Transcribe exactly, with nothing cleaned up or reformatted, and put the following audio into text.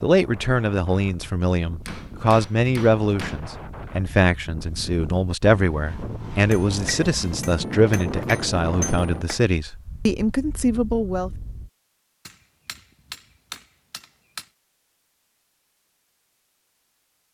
The late return of the Hellenes from Ilium caused many revolutions, and factions ensued almost everywhere, and it was the citizens thus driven into exile who founded the cities. The inconceivable wealth